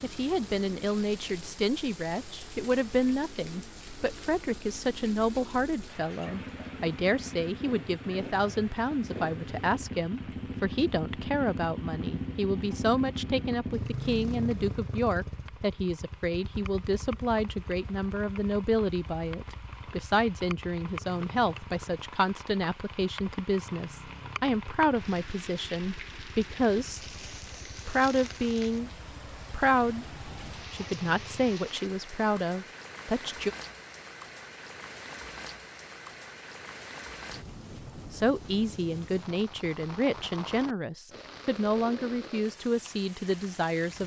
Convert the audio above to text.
If he had been an ill-natured, stingy wretch, it would have been nothing; but Frederick is such a noble–hearted fellow. I daresay he would give me 1,000 pounds if I were to ask him, for he don't care about money. He will be so much taken up with the King and the Duke of York that he is afraid he will disoblige a great number of the nobility by it, besides injuring his own health by such constant application to business. I am proud of my position, because proud of being proud." She could not say what she was proud of. "That's so easy and good-natured and rich and generous," could no longer refuse to accede to the desires of